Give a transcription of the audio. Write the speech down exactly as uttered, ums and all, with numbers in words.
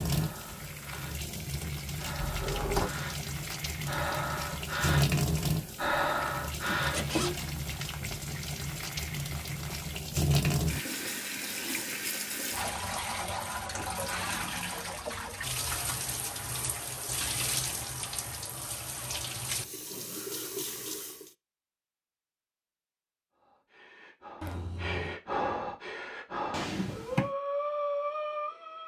(no speech)